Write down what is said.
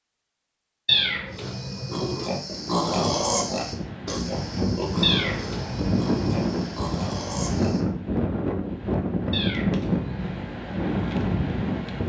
(no speech)